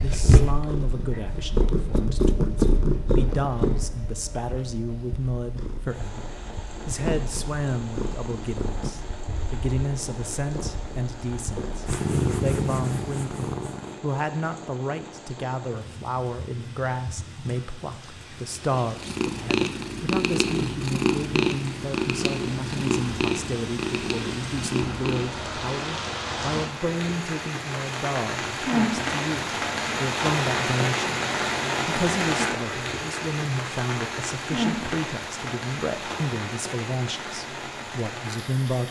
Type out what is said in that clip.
The slime of a good action performed towards you bedaubs and bespatters you with mud forever. His head swam with double giddiness, the giddiness of ascent and descent. The vagabond Gwynplaine, who had not the right to gather a flower in the grass, may pluck the stars from heaven. Without this deed, he felt himself mechanism of hostility toward reducing the world to powder, by a bone taken from a dog, perhaps to you, who had flown that donation. Because he was starving, this woman had found it a sufficient pretext to give him bread and gave his full of ashes. What was a Grimbark